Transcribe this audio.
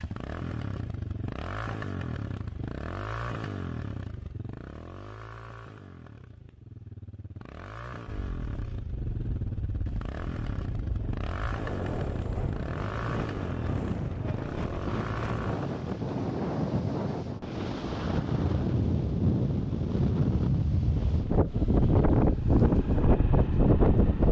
(no speech)